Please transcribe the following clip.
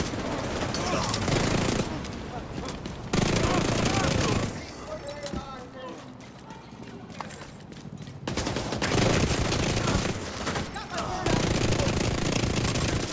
(no speech)